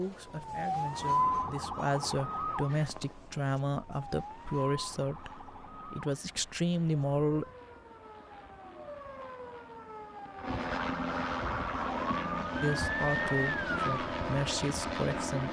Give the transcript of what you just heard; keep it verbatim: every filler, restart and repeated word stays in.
Books of adventure, this was a domestic drama of the purest sort. It was extremely moral. This author for Mercy's correction